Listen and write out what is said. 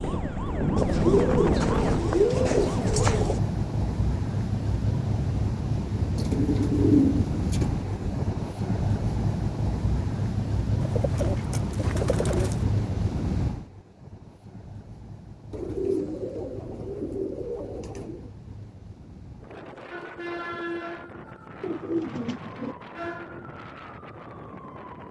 (no speech)